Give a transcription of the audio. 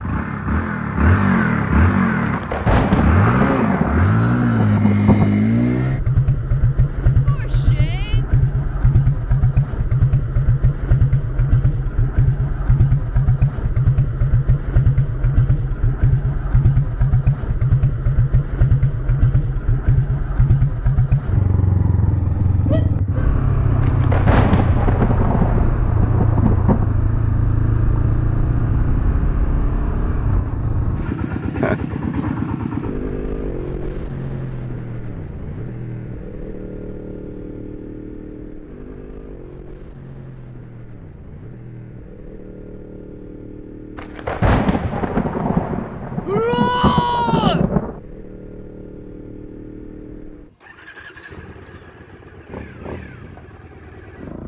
(no speech)